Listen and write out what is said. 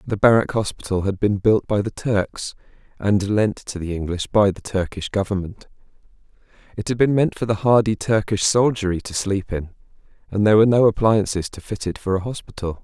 The barrack hospital had been built by the Turks and lent to the English by the Turkish government. It had been meant for the hardy Turkish soldiery to sleep in, and there were no appliances to fit it for a hospital.